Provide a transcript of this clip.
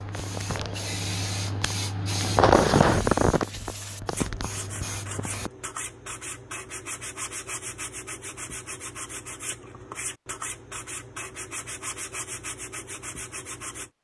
(no speech)